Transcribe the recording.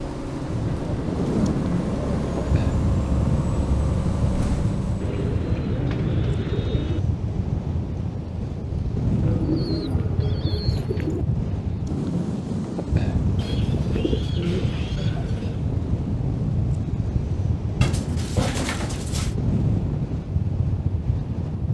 (no speech)